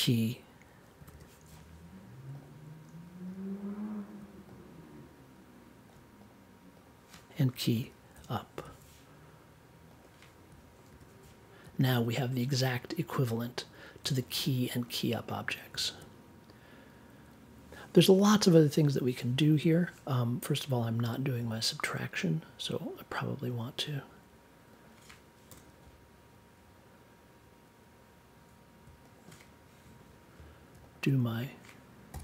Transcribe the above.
key. And key up. Now we have the exact equivalent to the key and key up objects. There's lots of other things that we can do here. First of all, I'm not doing my subtraction, so I probably want to. Do my